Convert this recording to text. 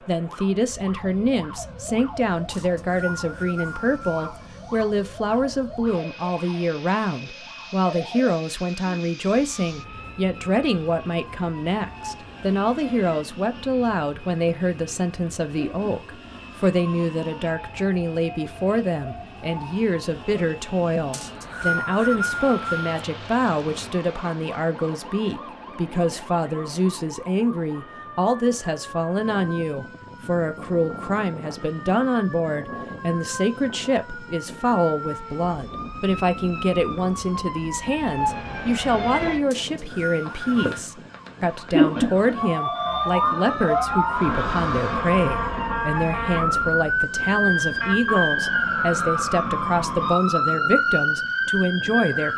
Then Thetis and her nymphs sank down to their gardens of green and purple, where live flowers of bloom all the year round, while the heroes went on rejoicing, yet dreading what might come next. Then all the heroes wept aloud when they heard the sentence of the oak, for they knew that a dark journey lay before them, and years of bitter toil. Then out and spoke the magic bough which stood upon the Argo's beak. Because Father Zeus is angry, all this has fallen on you, for a cruel crime has been done on board, and the sacred ship is foul with blood. But if I can get it once into these hands, you shall water your ship here in peace. Crept down toward him, like leopards who creep upon their prey, and their hands were like the talons of eagles, as they stepped across the bones of their victims to enjoy their